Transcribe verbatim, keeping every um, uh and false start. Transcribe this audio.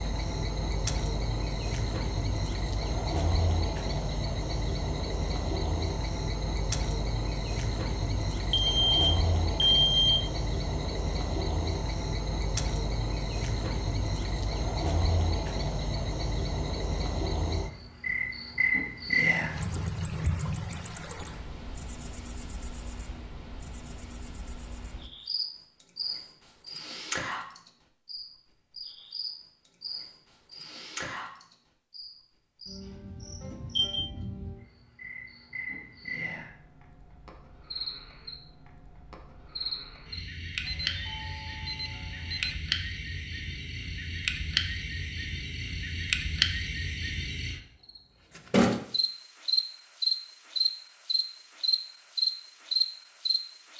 (no speech)